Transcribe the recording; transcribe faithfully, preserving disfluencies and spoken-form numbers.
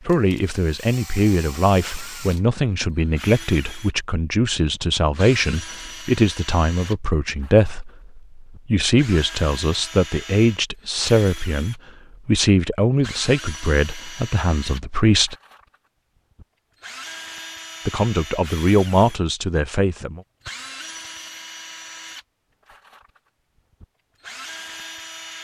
Truly, if there is any period of life when nothing should be neglected which conduces to salvation, it is the time of approaching death. Eusebius tells us that the aged Serapion received only the sacred bread at the hands of the priest. The conduct of the real martyrs to their faith.